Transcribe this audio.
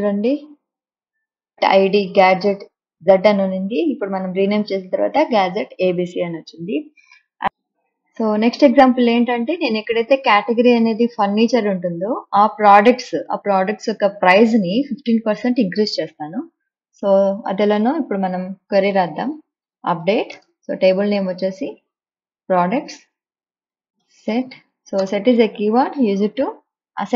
చూడండి ID gadget Z అని ఉంది. ఇప్పుడు మనం రీనేమ్ చేసిన తర్వాత గ్యాడ్జెట్ ABC అని వచ్చింది. సో నెక్స్ట్ ఎగ్జాంపుల్ ఏంటంటే నేను ఎక్కడైతే కేటగిరీ అనేది ఫర్నిచర్ ఉంటుందో ఆ ప్రోడక్ట్స్ యొక్క ప్రైస్ ని 15% ఇంక్రీజ్ చేస్తాను. సో అదెలానో ఇప్పుడు మనం క్వెరీ రాద్దాం. అప్డేట్, సో టేబుల్ నేమ్ వచ్చేసి products set. So set is a keyword use to